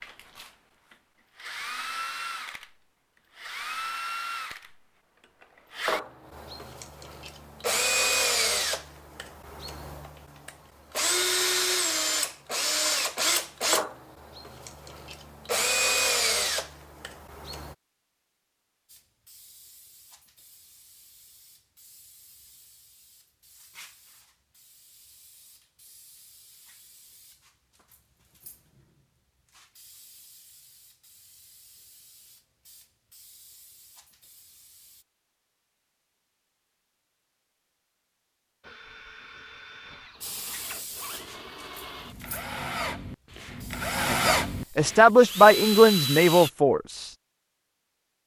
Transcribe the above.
Established by England's naval force.